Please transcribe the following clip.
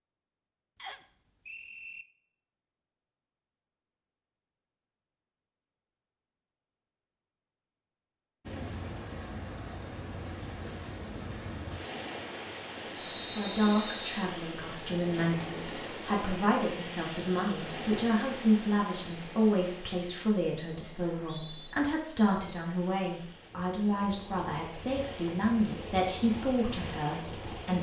A dark travelling costume and mantle had provided herself with money, which her husband's lavishness always placed fully at her disposal, and had started on her way. Idolized brother had safely landed that he thought of her, and